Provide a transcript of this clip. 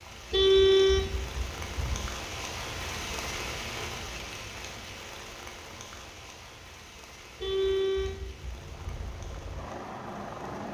(no speech)